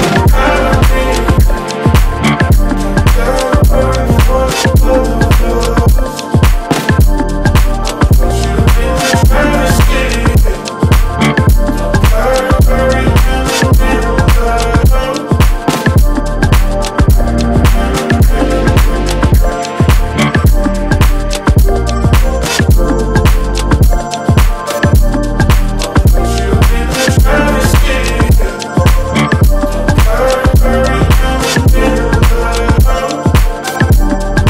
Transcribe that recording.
(no speech)